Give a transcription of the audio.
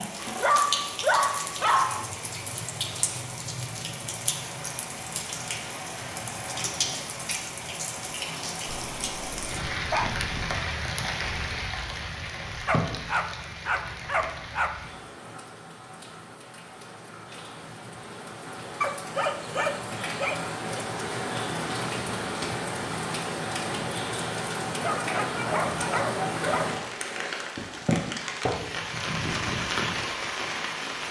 (no speech)